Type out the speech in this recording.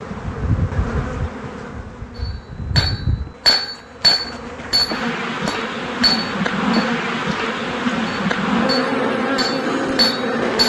(no speech)